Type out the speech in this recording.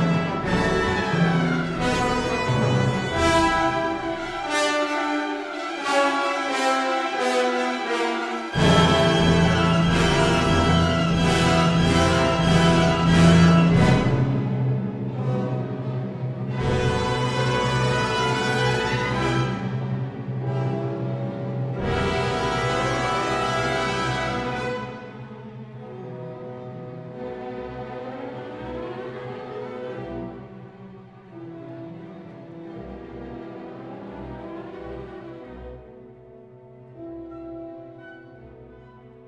(no speech)